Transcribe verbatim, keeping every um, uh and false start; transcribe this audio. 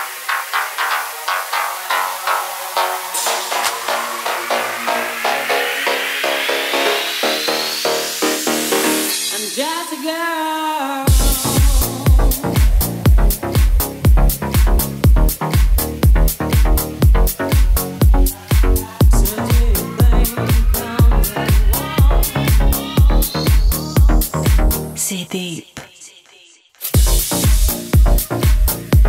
Just a girl. C'est deep.